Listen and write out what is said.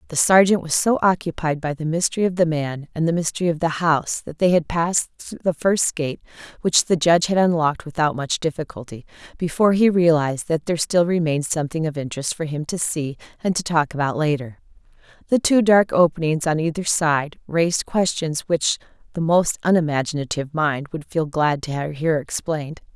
The sergeant was so occupied by the mystery of the man and the mystery of the house that they had passed the first gate, which the judge had unlocked without much difficulty, before he realized that there still remained something of interest for him to see and to talk about later. The two dark openings on either side raised questions which the most unimaginative mind would feel glad to hear explained.